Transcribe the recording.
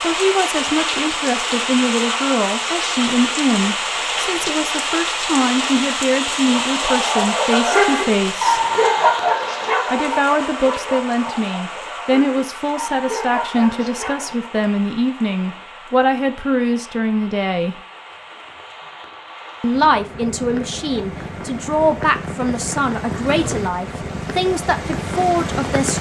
for he was as much interested in the little girl as she in him, since it was the first time he had dared to meet a person face to face. I devoured the books they lent me. Then it was full satisfaction to discuss with them in the evening what I had perused during the day. Life into a machine to draw back from the sun a greater life, things that could forge of their